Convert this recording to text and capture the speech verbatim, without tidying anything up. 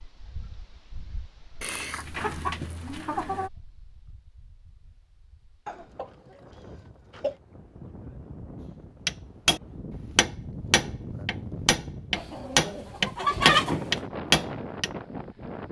(no speech)